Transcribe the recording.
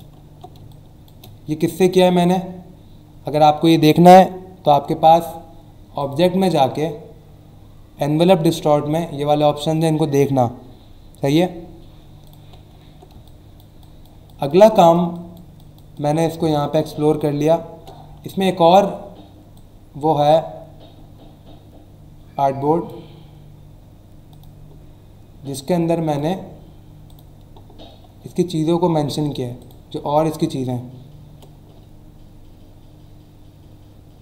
ये किससे किया है मैंने? अगर आपको ये देखना है तो आपके पास ऑब्जेक्ट में जाके एनवेलप डिस्टॉर्ट में ये वाले ऑप्शन है, इनको देखना। सही है। अगला काम मैंने इसको यहाँ पे एक्सप्लोर कर लिया। इसमें एक और वो है आर्टबोर्ड, जिसके अंदर मैंने इसकी चीज़ों को मेंशन किया है, जो और इसकी चीज़ें हैं।